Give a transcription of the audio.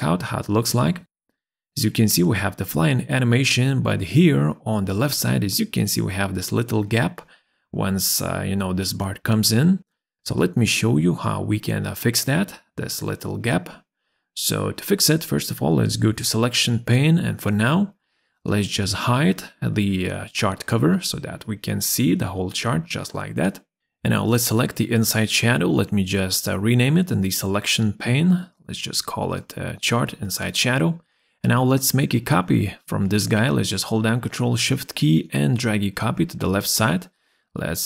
out how it looks like. As you can see, we have the flying animation, but here on the left side, as you can see, we have this little gap once, this part comes in. So let me show you how we can fix that, this little gap. So to fix it, first of all, let's go to selection pane, and for now, let's just hide the chart cover so that we can see the whole chart just like that. And now let's select the inside shadow. Let me just rename it in the selection pane. Let's just call it chart inside shadow. And now let's make a copy from this guy. Let's just hold down Ctrl Shift key and drag a copy to the left side. Let's